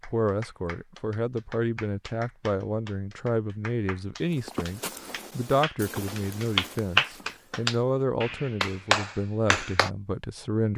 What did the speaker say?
poor escort, for had the party been attacked by a wandering tribe of natives of any strength, the doctor could have made no defense, and no other alternative would have been left to him but to surrender.